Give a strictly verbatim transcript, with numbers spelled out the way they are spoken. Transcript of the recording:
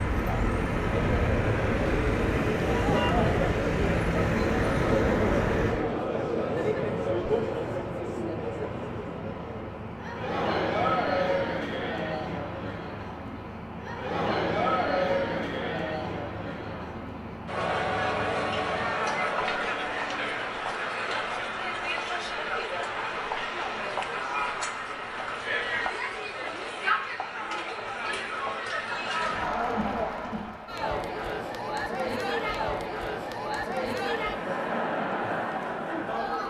(no speech)